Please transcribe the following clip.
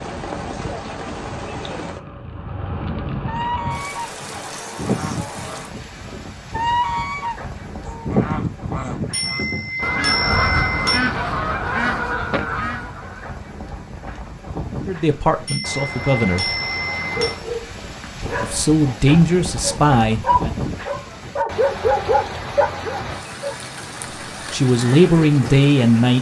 The apartments of the governor. If so dangerous a spy, she was laboring day and night